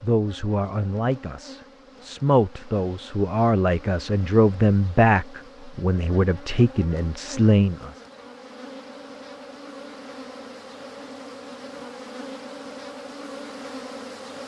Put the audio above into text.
those who are unlike us, smote those who are like us, and drove them back when they would have taken and slain us.